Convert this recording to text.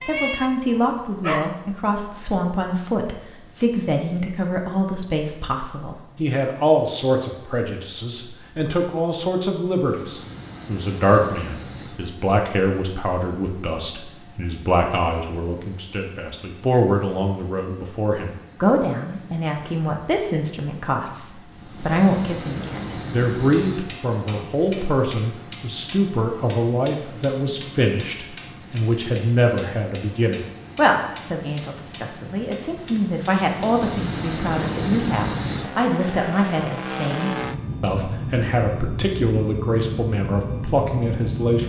Several times he locked the wheel and crossed the swamp on foot, zigzagging to cover all the space possible. He had all sorts of prejudices and took all sorts of liberties. He was a dark man. His black hair was powdered with dust, and his black eyes were looking steadfastly forward along the road before him. Go down and ask him what this instrument costs, but I won't kiss him again. There breathed from her whole person the stupor of a life that was finished, and which had never had a beginning. Well, said the angel disgustedly, it seems to me that if I had all the things to be proud of that you have, I'd lift up my head and sing. And had a particularly graceful manner of plucking at his lace